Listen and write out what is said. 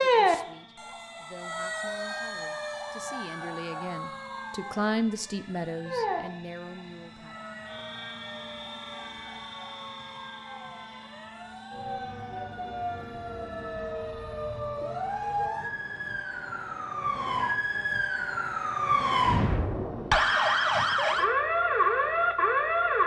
though half melancholy, to see Enderley again, to climb the steep meadows and narrow mule paths.